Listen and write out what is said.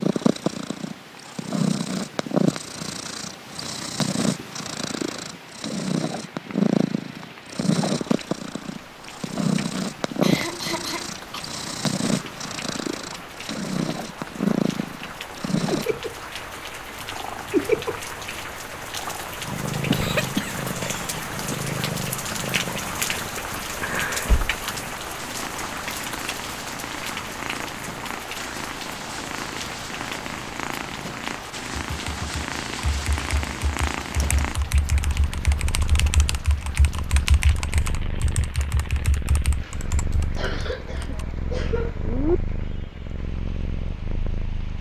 (no speech)